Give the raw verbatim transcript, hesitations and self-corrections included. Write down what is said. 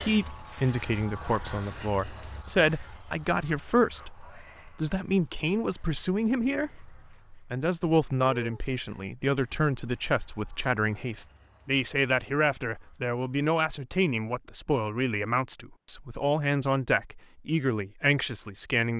He, indicating the corpse on the floor, said, "I got here first. Does that mean Cain was pursuing him here?" And as the wolf nodded impatiently, the other turned to the chest with chattering haste. "They say that hereafter there will be no ascertaining what the spoil really amounts to," with all hands on deck, eagerly, anxiously scanning